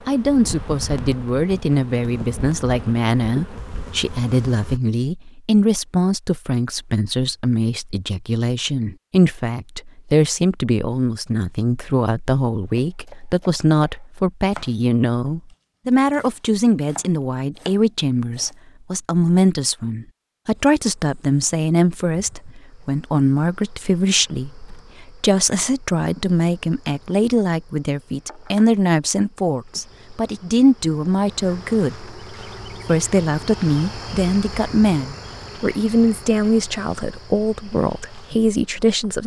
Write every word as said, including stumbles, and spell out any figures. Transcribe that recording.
I don't suppose I did word it in a very business-like manner, she added laughingly in response to Frank Spencer's amazed ejaculation. In fact, there seemed to be almost nothing throughout the whole week that was not for Patty, you know. The matter of choosing beds in the wide, airy chambers was a momentous one. I tried to stop them saying them first, went on Margaret feverishly, just as I tried to make them act ladylike with their feet and their knives and forks, but it didn't do a mite of good. First they laughed at me, then they got mad. We're even in Stanley's childhood, old world, hazy traditions of